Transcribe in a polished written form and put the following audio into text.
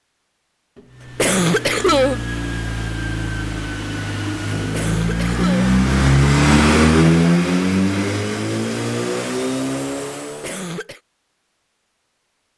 (no speech)